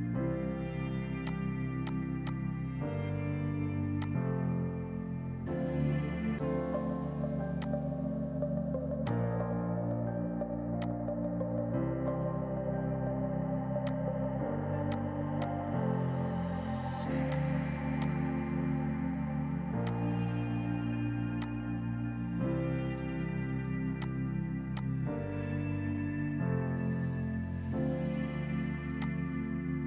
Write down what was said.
(no speech)